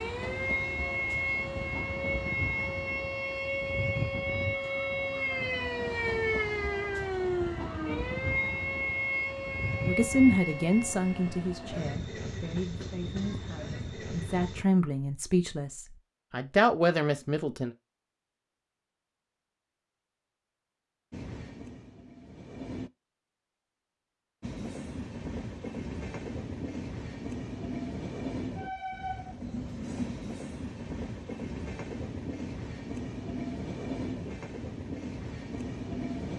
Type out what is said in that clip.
Ferguson had again sunk into his chair, buried his face in his hands, and sat trembling and speechless. I doubt whether Miss Middleton...